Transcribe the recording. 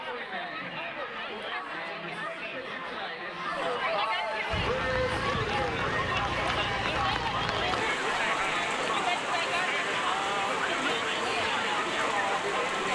(no speech)